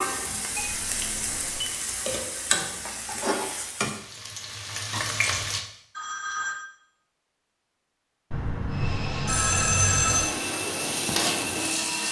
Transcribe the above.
(no speech)